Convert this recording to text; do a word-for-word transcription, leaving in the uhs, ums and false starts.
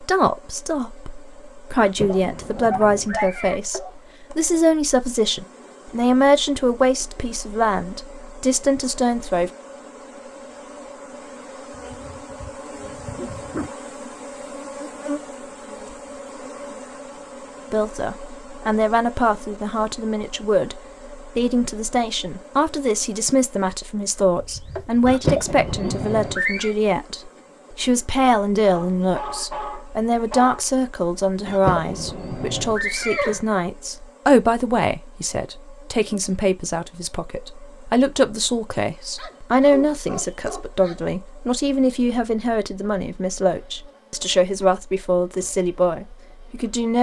Stop, stop, cried Juliet, the blood rising to her face. This is only supposition. They emerged into a waste piece of land, distant a stone's throw. Builder, and they ran a path through the heart of the miniature wood, leading to the station. After this he dismissed the matter from his thoughts, and waited expectant of a letter from Juliet. She was pale and ill in looks, and there were dark circles under her eyes, which told of sleepless nights. "Oh, by the way," he said, taking some papers out of his pocket, "I looked up the Saul case." "I know nothing," said Cuthbert doggedly, "not even if you have inherited the money of Miss Loach," to show his wrath before this silly boy, who could do no